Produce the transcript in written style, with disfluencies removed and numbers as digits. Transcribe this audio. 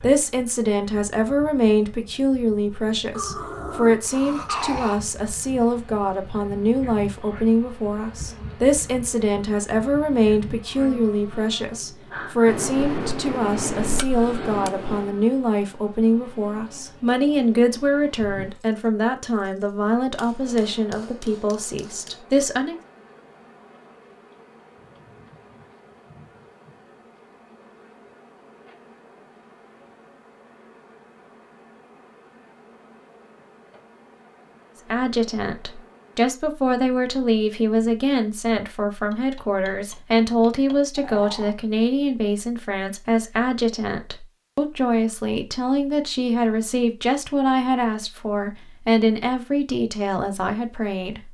This incident has ever remained peculiarly precious, for it seemed to us a seal of God upon the new life opening before us. This incident has ever remained peculiarly precious, for it seemed to us a seal of God upon the new life opening before us. Money and goods were returned, and from that time the violent opposition of the people ceased. Adjutant. Just before they were to leave, he was again sent for from headquarters and told he was to go to the Canadian base in France as adjutant. Joyously, telling that she had received just what I had asked for, and in every detail as I had prayed.